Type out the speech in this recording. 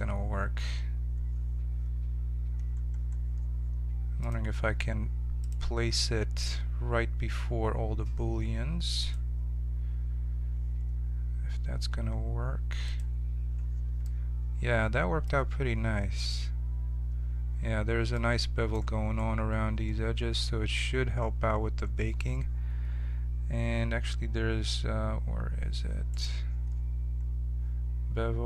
gonna work. I'm wondering if I can place it right before all the booleans, if that's gonna work. Yeah, that worked out pretty nice. Yeah, there's a nice bevel going on around these edges, so it should help out with the baking. And actually there's where is it? Bevel.